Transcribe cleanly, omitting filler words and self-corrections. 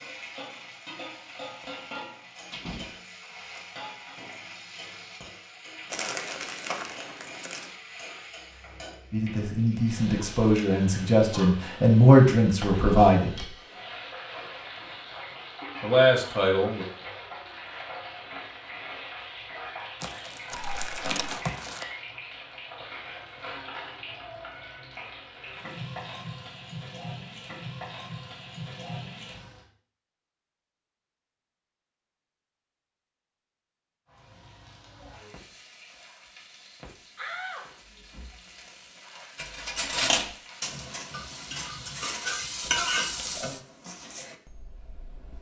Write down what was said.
Needed this indecent exposure and suggestion, and more drinks were provided. The last title.